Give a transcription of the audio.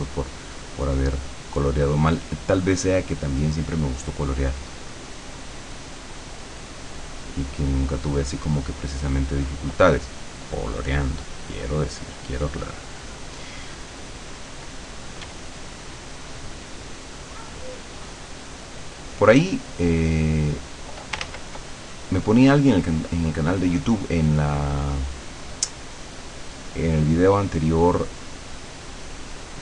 por haber coloreado mal. Tal vez sea que también siempre me gustó colorear y que nunca tuve así como que precisamente dificultades coloreando, quiero aclarar. Por ahí me ponía alguien en el canal de YouTube en el video anterior